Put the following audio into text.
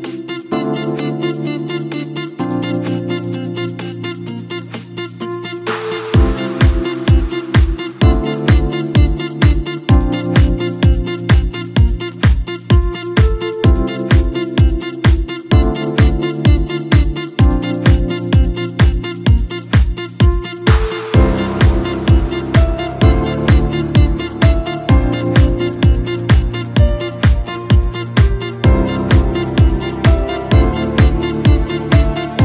(no speech)